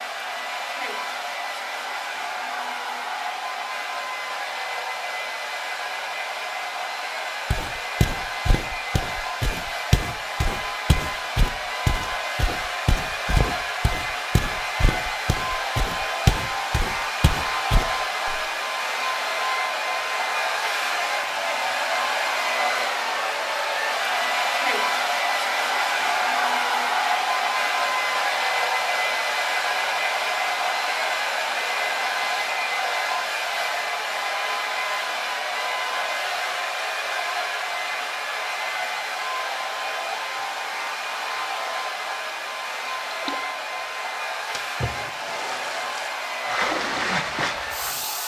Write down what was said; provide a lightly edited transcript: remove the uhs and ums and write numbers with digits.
(no speech)